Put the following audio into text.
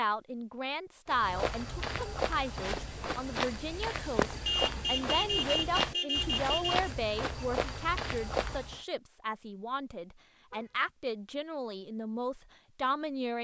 out in grand style and took some prizes on the Virginia coast and then weighed up into Delaware Bay where he captured such ships as he wanted and acted generally in the most domineering